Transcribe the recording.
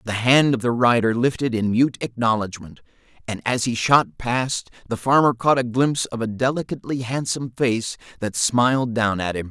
The hand of the rider lifted in mute acknowledgment, and as he shot past, the farmer caught a glimpse of a delicately handsome face that smiled down at him.